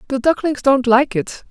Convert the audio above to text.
The ducklings don't like it.